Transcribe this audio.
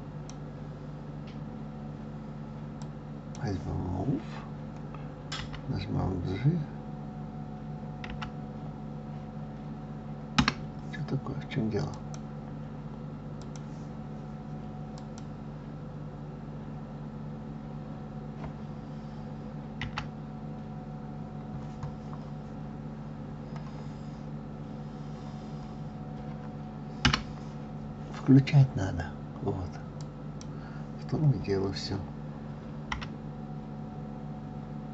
Evolve. Nas małzy. Что такое? В чем дело? Включать надо. Вот. В том и дело все.